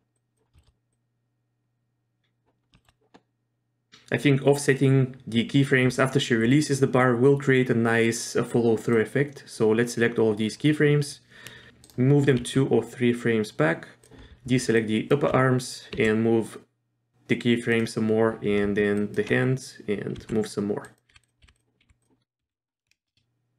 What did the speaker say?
I think offsetting the keyframes after she releases the bar will create a nice follow-through effect. So let's select all of these keyframes, move them 2 or 3 frames back, deselect the upper arms and move the keyframe some more, and then the hands and move some more.